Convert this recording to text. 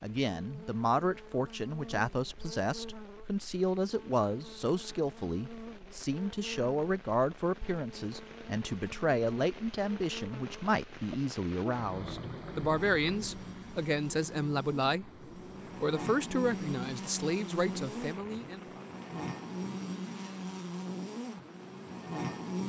Again, the moderate fortune which Athos possessed, concealed as it was so skillfully, seemed to show a regard for appearances and to betray a latent ambition which might be easily aroused. The barbarians, again says M. Laboulaye, were the first to recognize the slave's rights of family and property.